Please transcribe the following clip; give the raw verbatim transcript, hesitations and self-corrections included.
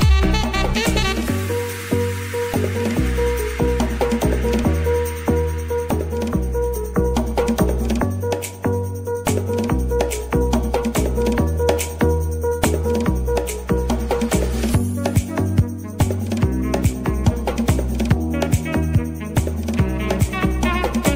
(no speech)